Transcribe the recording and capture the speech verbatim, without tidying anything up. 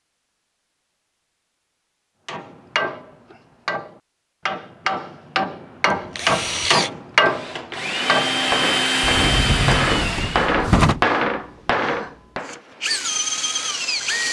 (no speech)